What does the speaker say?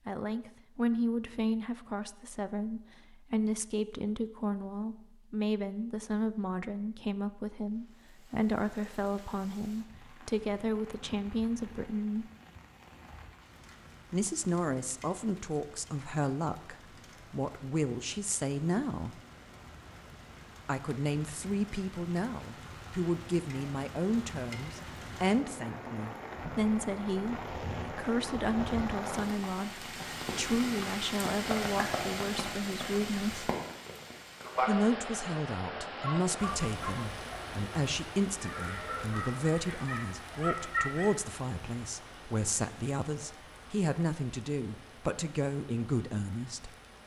At length, when he would fain have crossed the Severn, and escaped into Cornwall, Mabon, the son of Modron, came up with him, and Arthur fell upon him, together with the champions of Britain. Mrs. Norris often talks of her luck. What will she say now? I could name 3 people now who would give me my own terms and thank me. Then said he, "Cursed ungentle son-in-law, truly I shall ever walk the worse for his rudeness." The note was held out and must be taken, and as she instantly and with averted eyes walked towards the fireplace where sat the others, he had nothing to do but to go in good earnest.